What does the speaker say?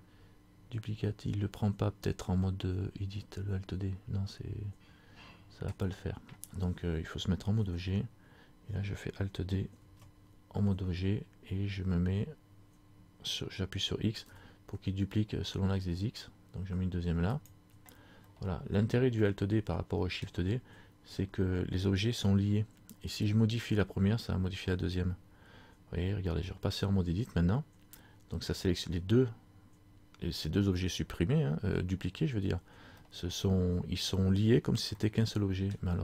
Duplicate, il le prend pas peut-être en mode edit, le Alt D, non ça va pas le faire. Donc il faut se mettre en mode objet, et là je fais Alt D en mode objet, et je me mets, j'appuie sur X pour qu'il duplique selon l'axe des X, donc je mets une deuxième là. Voilà, l'intérêt du Alt D par rapport au Shift D, c'est que les objets sont liés, et si je modifie la première, ça va modifier la deuxième. Vous voyez, regardez, je vais repasser en mode edit maintenant, donc ça sélectionne les deux. Et ces deux objets supprimés, dupliqués je veux dire, ils sont liés comme si c'était qu'un seul objet. Mais alors,